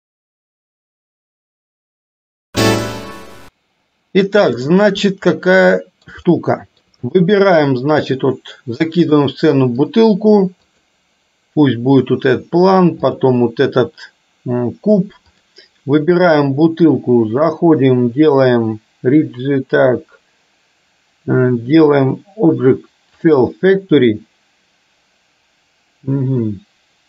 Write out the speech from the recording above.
Итак, значит, какая штука. Выбираем, значит, вот закидываем в сцену бутылку. Пусть будет вот этот план, потом вот этот куб. Выбираем бутылку, заходим, делаем Rigid, делаем Object Cell Factory.